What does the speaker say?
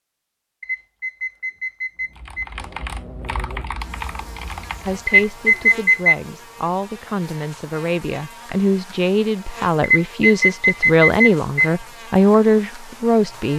has tasted to the dregs all the condiments of Arabia, and whose jaded palate refuses to thrill any longer, I ordered roast beef